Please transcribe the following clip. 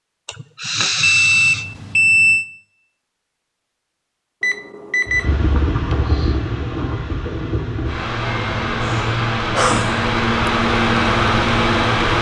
(no speech)